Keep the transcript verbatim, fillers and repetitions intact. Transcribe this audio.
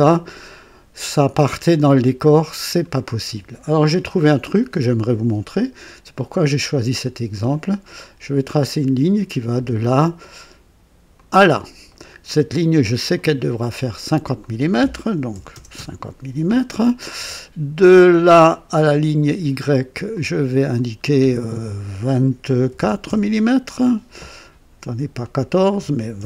Ça, ça partait dans le décor, c'est pas possible. Alors j'ai trouvé un truc que j'aimerais vous montrer, c'est pourquoi j'ai choisi cet exemple. Je vais tracer une ligne qui va de là à là. Cette ligne, je sais qu'elle devra faire cinquante millimètres, donc cinquante millimètres. De là à la ligne Y, je vais indiquer euh, vingt-quatre millimètres. Attendez, pas quatorze, mais